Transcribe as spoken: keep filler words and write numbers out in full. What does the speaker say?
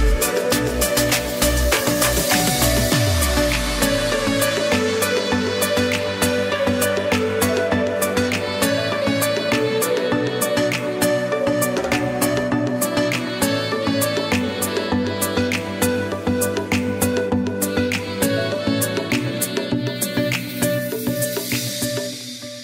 (no speech)